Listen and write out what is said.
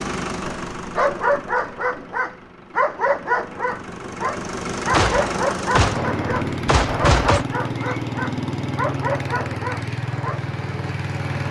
(no speech)